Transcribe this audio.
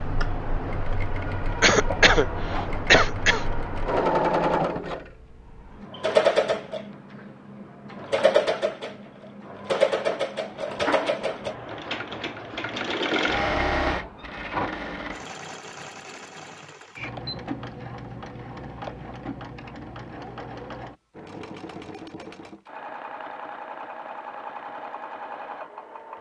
(no speech)